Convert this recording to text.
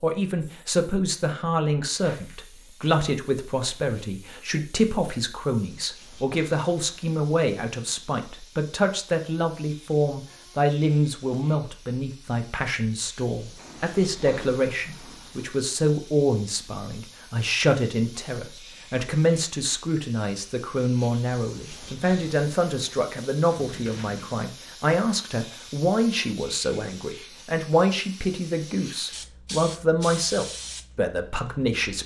Or even suppose the hireling servant, glutted with prosperity, should tip off his cronies, or give the whole scheme away out of spite. But touch that lovely form, thy limbs will melt beneath thy passion's storm. At this declaration, which was so awe-inspiring, I shuddered in terror, and commenced to scrutinize the crone more narrowly. Confounded and thunderstruck at the novelty of my crime, I asked her why she was so angry, and why she pitied the goose rather than myself. But the pugnacious